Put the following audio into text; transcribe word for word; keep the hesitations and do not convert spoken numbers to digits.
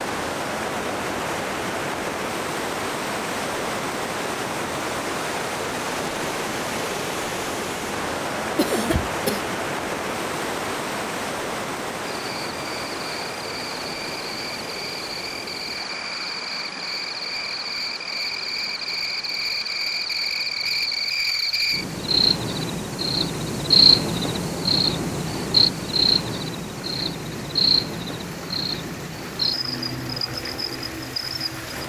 (no speech)